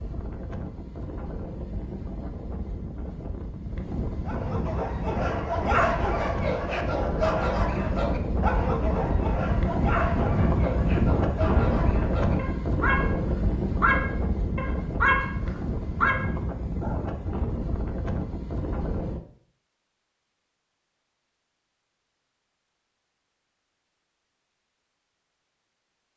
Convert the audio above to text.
(no speech)